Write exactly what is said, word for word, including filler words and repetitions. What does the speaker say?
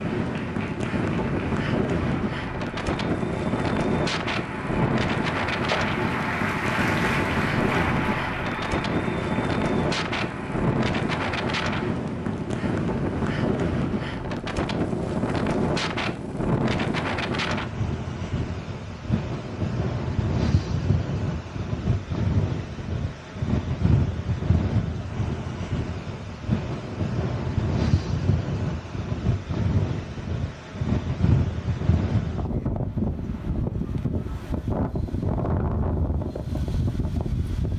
(no speech)